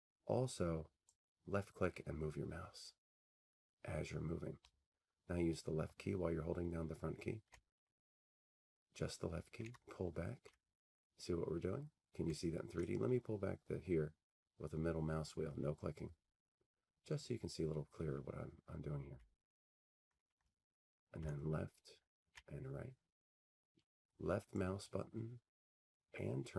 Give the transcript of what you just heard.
Also, left click and move your mouse as you're moving. Now use the left key while you're holding down the front key. Just the left key. Pull back. See what we're doing? Can you see that in 3D? Let me pull back here with the middle mouse wheel. No clicking. Just so you can see a little clearer what I'm doing here. And then left and right. Left mouse button and turn.